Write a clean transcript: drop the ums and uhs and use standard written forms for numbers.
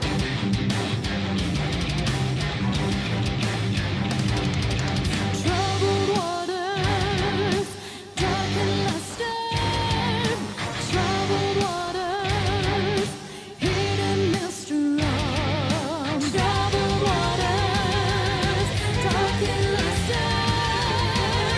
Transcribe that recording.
(no speech)